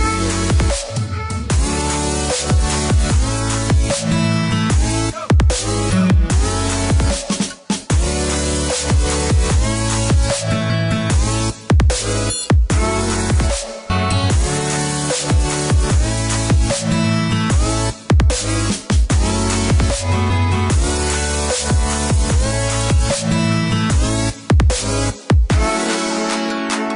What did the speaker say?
(no speech)